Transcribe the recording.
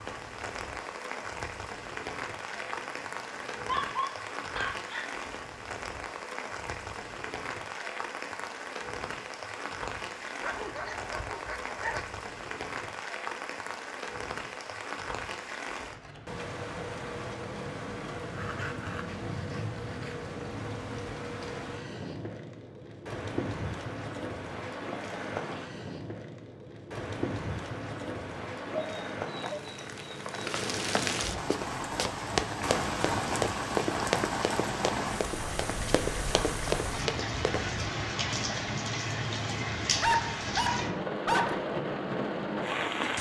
(no speech)